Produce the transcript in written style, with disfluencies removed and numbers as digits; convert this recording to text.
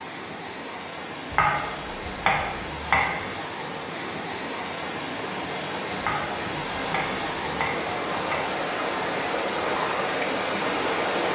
(no speech)